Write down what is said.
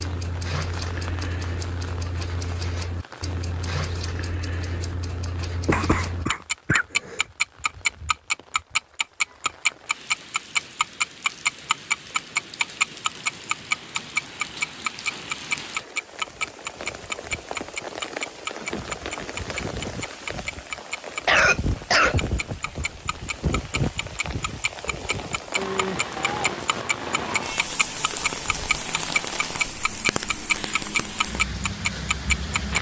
(no speech)